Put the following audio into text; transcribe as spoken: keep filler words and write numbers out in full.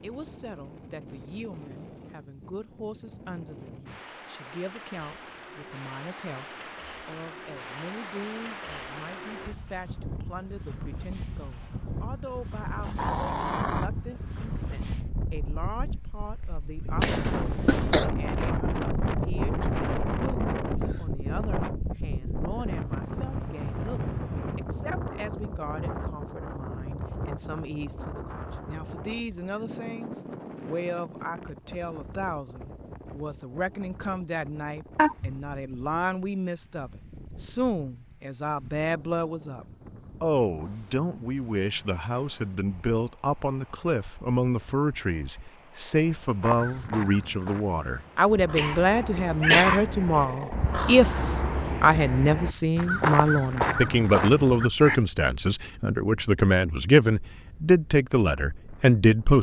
It was settled that the yeomen, having good horses under them, should give account, with the miners' help, of as many beams as might be dispatched to plunder the pretended gold. Although by our mother's reluctant consent a large part of the opportunity and income appeared to go blue, on the other hand Lorna and myself gained little, except as regarded comfort of mind and some ease to the conscience. Now for these and other things, whereof I could tell a thousand, was the reckoning come that night, and not a line we missed of it, soon as our bad blood was up. Oh, don't we wish the house had been built up on the cliff among the fir trees, safe above the reach of the water. I would have been glad to have married her tomorrow, if I had never seen my Lorna. Thinking but little of the circumstances under which the command was given, did take the letter, and did post